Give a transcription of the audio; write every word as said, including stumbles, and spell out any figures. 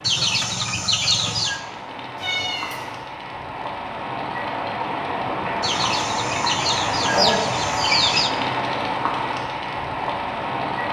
(no speech)